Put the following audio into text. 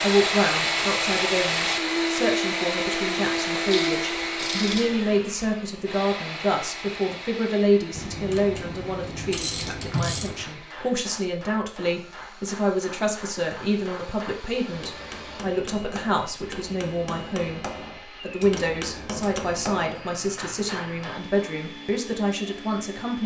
I walked round, outside the dahlias, searching for her between gaps in the foliage, and had nearly made the circuit of the garden thus, before the figure of a lady sitting alone under one of the trees attracted my attention. Cautiously and doubtfully, as if I was a trespasser even on the public pavement, I looked up at the house which was no more my home; at the windows, side by side, of my sister's sitting room and bedroom, that I should at once accompany